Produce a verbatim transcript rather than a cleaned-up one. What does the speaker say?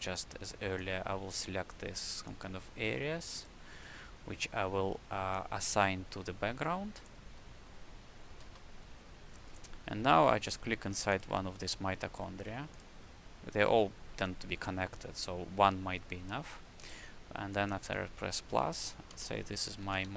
just as earlier, I will select this some kind of areas which I will uh, assign to the background. And now I just click inside one of these mitochondria. They all tend to be connected, so one might be enough. And then after I press plus, say this is my